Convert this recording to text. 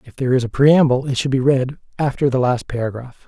If there is a preamble, it should be read after the last paragraph.